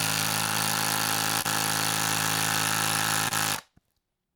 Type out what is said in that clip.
(no speech)